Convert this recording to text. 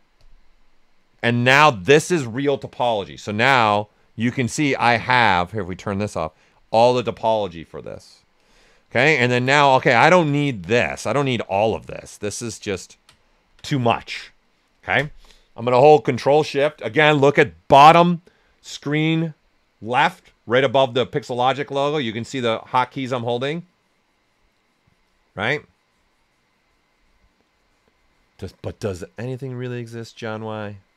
And now this is real topology. So now you can see I have, here if we turn this off, all the topology for this. Okay, and then now, okay, I don't need this. I don't need all of this. This is just too much. Okay, I'm going to hold Control-Shift. Again, look at bottom screen left, right above the Pixelogic logo. You can see the hotkeys I'm holding. Right? But does anything really exist, John Y?